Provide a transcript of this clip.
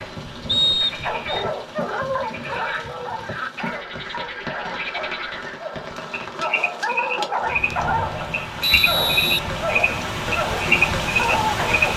(no speech)